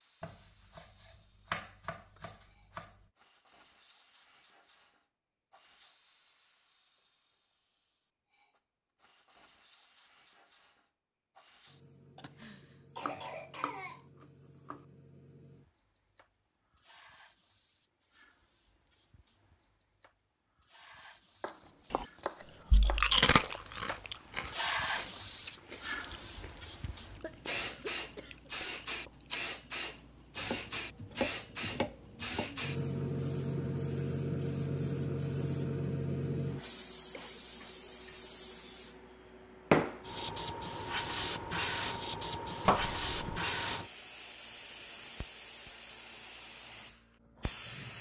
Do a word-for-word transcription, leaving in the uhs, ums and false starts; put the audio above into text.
(no speech)